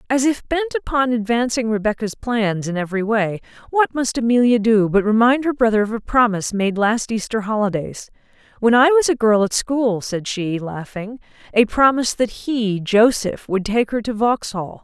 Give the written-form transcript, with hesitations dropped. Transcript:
As if bent upon advancing Rebecca's plans in every way, what must Amelia do but remind her brother of a promise made last Easter holidays? "When I was a girl at school," said she, laughing, "a promise that he, Joseph, would take her to Vauxhall.